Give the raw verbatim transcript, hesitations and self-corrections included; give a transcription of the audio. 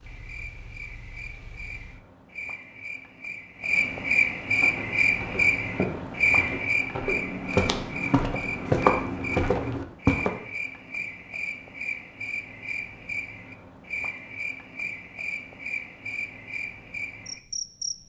(no speech)